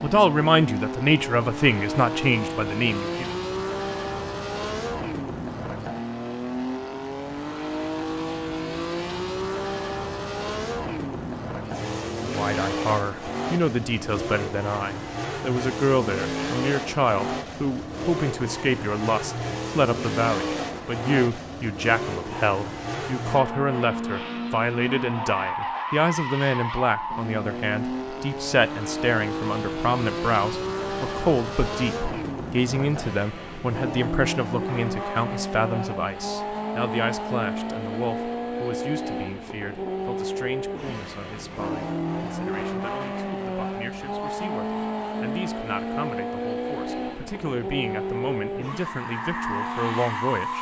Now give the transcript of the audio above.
But I'll remind you that the nature of a thing is not changed by the name you give it. Wide-eyed horror. You know the details better than I. There was a girl there, a mere child, who, hoping to escape your lust, fled up the valley. But you jackal of hell, you caught her and left her, violated and dying. The eyes of the man in black, on the other hand, deep-set and staring from under prominent brows, were cold but deep. Gazing into them, one had the impression of looking into countless fathoms of ice. Now the eyes clashed, and the wolf, who was used to being feared, felt a strange coolness on his spine, in consideration that only 2 of the buccaneer ships were seaworthy, and these could not accommodate the whole force, particularly being at the moment indifferently victualled for a long voyage.